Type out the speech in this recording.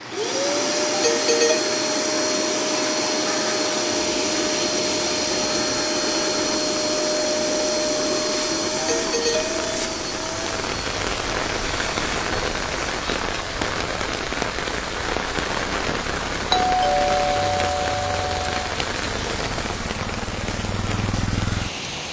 (no speech)